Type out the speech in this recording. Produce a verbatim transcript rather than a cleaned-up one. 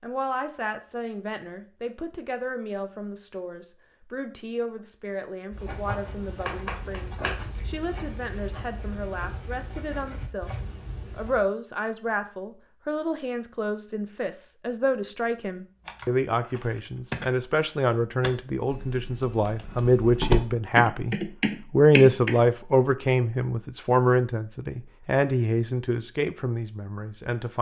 and while I sat studying Ventnor, they'd put together a meal from the stores, brewed tea over the spirit lamp with water from the bubbling spring. She lifted Ventnor's head from her lap, rested it on the silks, arose, eyes wrathful, her little hands closed in fists, as though to strike him. Daily occupations, and especially on returning to the old conditions of life amid which he had been happy. Weariness of life overcame him with its former intensity, and he hastened to escape from these memories and to find